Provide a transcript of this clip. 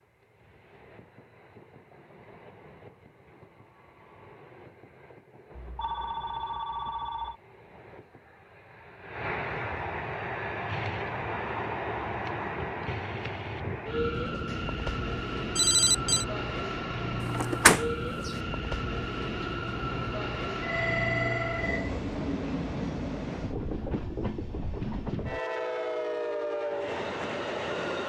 (no speech)